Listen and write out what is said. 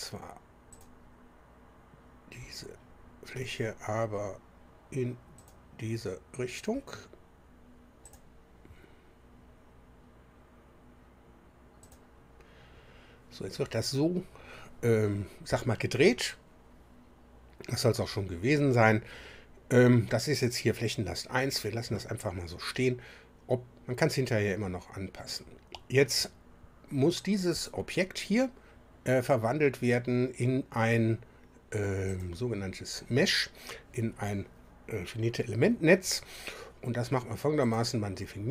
zwar diese Fläche, aber in diese Richtung. So, jetzt wird das so, sag mal, gedreht. Das soll es auch schon gewesen sein. Das ist jetzt hier Flächenlast 1. Wir lassen das einfach mal so stehen. Man kann es hinterher immer noch anpassen. Jetzt muss dieses Objekt hier verwandelt werden in ein sogenanntes Mesh, in ein finite Elementnetz. Und das macht man folgendermaßen: Man definiert